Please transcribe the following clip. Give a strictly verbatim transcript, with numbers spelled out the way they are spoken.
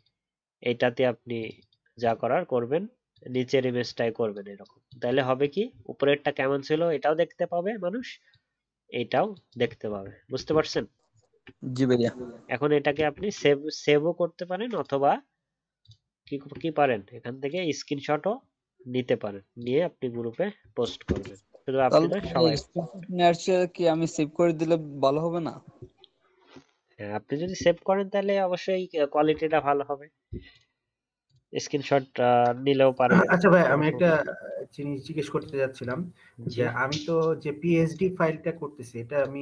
এটাতে আপনি যা করার করবেন, নিচের ইমেজটাই করবেন এরকম। তাহলে হবে কি, উপরেরটা কেমন ছিল এটাও দেখতে পাবে মানুষ, এটাও দেখতে পাবে। বুঝতে পারছেন? জি ভাইয়া। এখন এটাকে আপনি সেভ সেভও করতে পারেন, অথবা কি কি পারেন এখান থেকে স্ক্রিনশটও নিতে পারেন, নিয়ে আপনি গ্রুপে পোস্ট করবেন। শুধু আপনারা সবাই স্ক্রিনশট নিয়ে কি আমি সেভ করে দিলে ভালো হবে না? হ্যাঁ, আপনি যদি সেভ করেন তাহলে অবশ্যই কোয়ালিটিটা ভালো হবে, স্ক্রিনশট নিলেও পারেন। আচ্ছা ভাই, আমি একটা জিনিস জিজ্ঞেস করতে যাচ্ছিলাম যে আমি তো যে পিএসডি ফাইলটা করতেছি, এটা আমি